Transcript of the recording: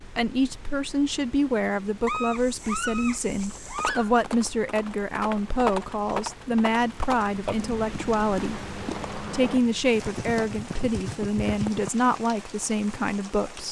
and each person should beware of the book lover's besetting sin, of what Mr. Edgar Allan Poe calls the mad pride of intellectuality, taking the shape of arrogant pity for the man who does not like the same kind of books.